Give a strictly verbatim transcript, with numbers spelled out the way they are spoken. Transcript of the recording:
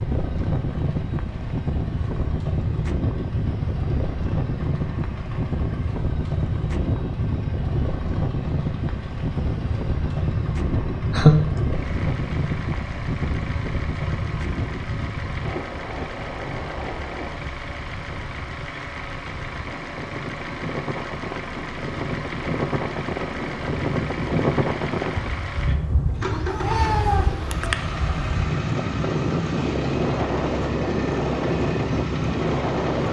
(no speech)